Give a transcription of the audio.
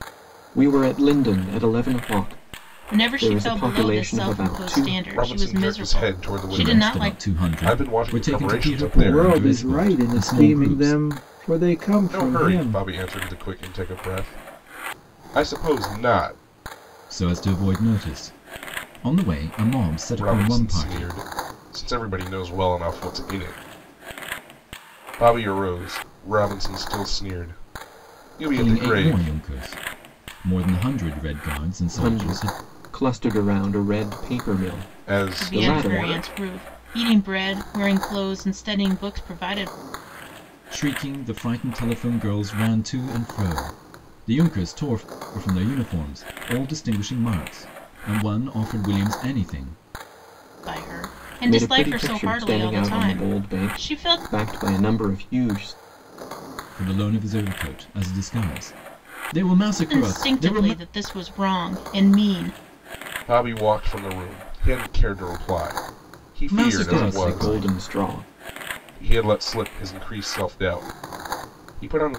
We were at Linden at 11 o'clock. Whenever she fell below this self-imposed standard, she was miserable. She did not like 200. I've been watching the preparations up there. The world is right in esteeming them, for they come from him. Bobby answered with a quick intake of breath. I suppose not. So as to avoid notice. On the way, a mob set upon one party. Sneered, since everybody knows well enough what's in it. Bobby arose. Robinson still sneered. You'll be in the grave. More than 100 Red Guards and soldiers had clustered around a red paper mill. As the Aunt's roof, eating bread, wearing clothes, and studying books provided. Shrieking, the frightened telephone girls ran to and fro. The Junkers tore from their uniforms, all distinguishing marks, and one offered Williams anything. By her, and disliked her so heartily all the time. On the bold bench, she felt backed by a number of huge. For the loan of his overcoat as a disguise. They will massacre us. Instinctively that this was wrong and mean. Bobby walked from the room. He hadn't cared to reply. He feared as it was. Golden straw. He had let slip his increased self-doubt. He put on